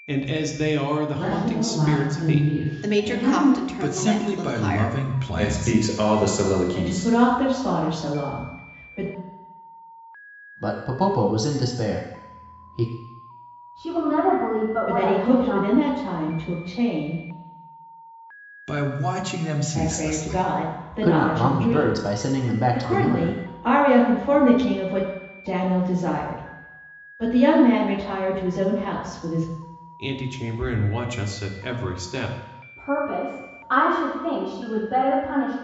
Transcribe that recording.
and as they are the haunting spirits of Eve. The major coughed and turned but simply by loving plants. And speaks all the soliloquies. Put off their slaughter so long. But Popopo was in despair. She will never believe but that he hoped within that time to obtain, by watching them ceaselessly, couldn't harm the birds by sending them back to the moon. Ariel informed the king of what Daniel desired. But the young man retired to his own house with his antechamber and watched us at every step. Purpose? I should think she would better punish